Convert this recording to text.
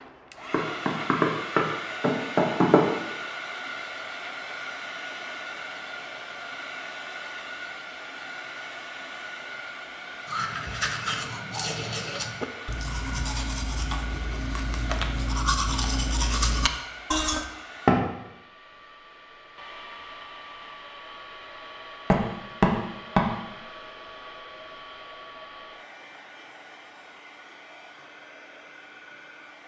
(no speech)